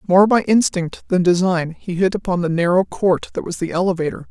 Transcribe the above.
More by instinct than design, he hit upon the narrow court that was the elevator,